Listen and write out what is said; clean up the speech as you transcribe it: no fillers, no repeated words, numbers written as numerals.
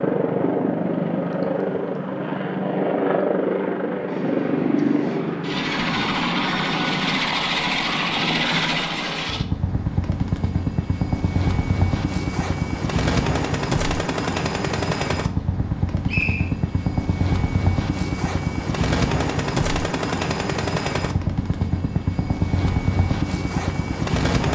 (no speech)